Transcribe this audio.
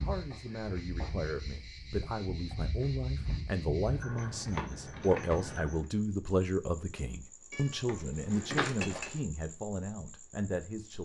Hard is the matter you require of me, but I will leave my own life and the life of my sons, or else I will do the pleasure of the king. His children and the children of his king had fallen out, and that his children